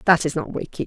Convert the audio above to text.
That is not wiki.